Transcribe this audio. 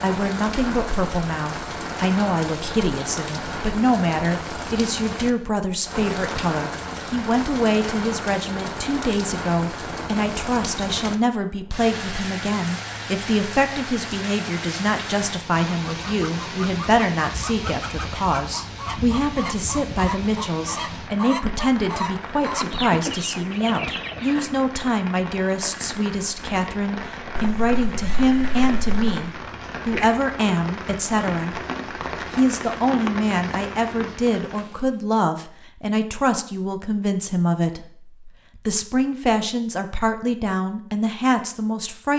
I wear nothing but purple now. I know I look hideous in it, but no matter, it is your dear brother's favorite color. He went away to his regiment 2 days ago, and I trust I shall never be plagued with him again. If the effect of his behavior does not justify him with you, you had better not seek after the cause. We happened to sit by the Mitchells, and they pretended to be quite surprised to see me out. Lose no time, my dearest, sweetest Catherine, in writing to him and to me, whoever am, etc. He is the only man I ever did or could love, and I trust you will convince him of it. The spring fashions are partly down, and the hats the most frightful